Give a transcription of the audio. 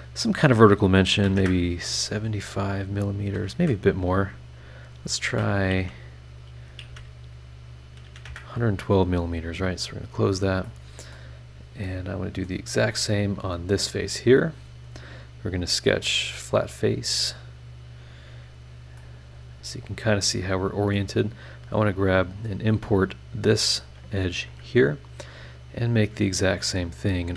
some kind of vertical dimension, maybe 75 millimeters, maybe a bit more. Let's try 112 millimeters, right? So we're going to close that. And I want to do the exact same on this face here. We're going to sketch flat face. So you can kind of see how we're oriented. I want to grab and import this edge here and make the exact same thing.